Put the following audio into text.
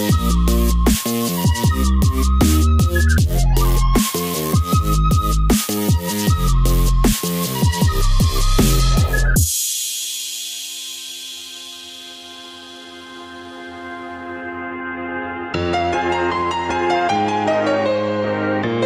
(no speech)